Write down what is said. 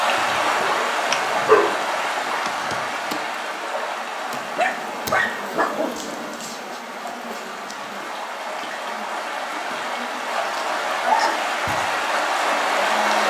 (no speech)